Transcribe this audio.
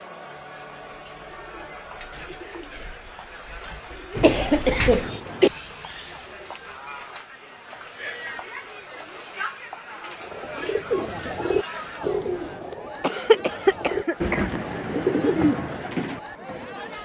(no speech)